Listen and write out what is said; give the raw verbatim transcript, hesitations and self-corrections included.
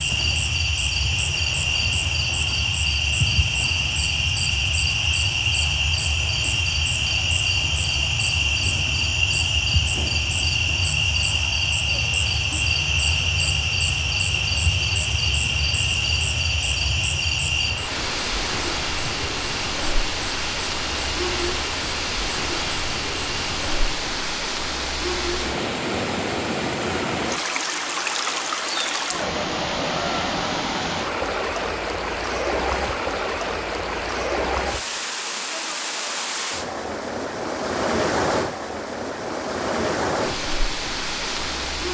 (no speech)